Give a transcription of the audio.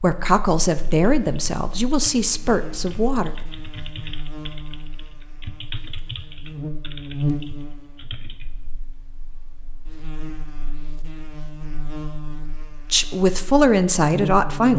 Where cockles have buried themselves, you will see spurts of water. With fuller insight, it ought finally